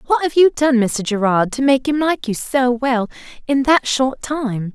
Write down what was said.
What have you done, Mr. Gerard, to make him like you so well in that short time?